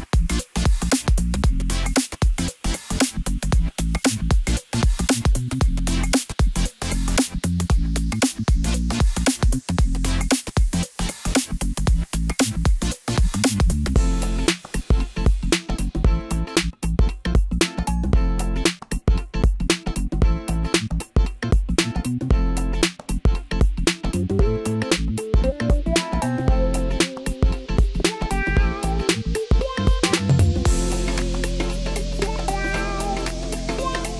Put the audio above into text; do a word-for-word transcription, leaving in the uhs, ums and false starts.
(no speech)